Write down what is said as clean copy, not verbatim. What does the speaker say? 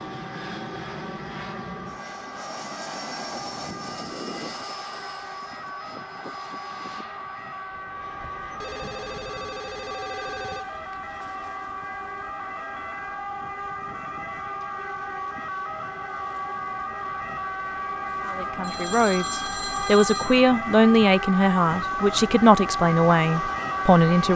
Country roads, there was a queer, lonely ache in her heart which she could not explain away. Upon an